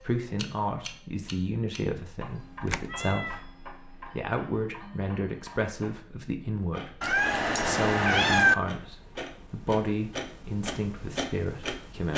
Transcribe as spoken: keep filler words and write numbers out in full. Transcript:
Proof in art is the unity of a thing with itself, the outward rendered expressive of the inward, soul made incarnate, the body instinct with spirit, chimera.